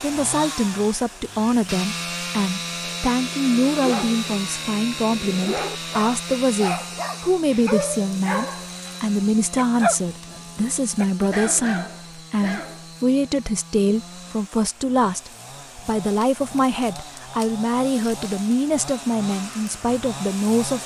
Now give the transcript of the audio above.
Then the Sultan rose up to honor them and, thanking Nur al-Din for his fine compliment, asked the Wazir, "Who may be this young man?" And the minister answered, "This is my brother's son," and related his tale from first to last. "By the life of my head, I will marry her to the meanest of my men in spite of the nose of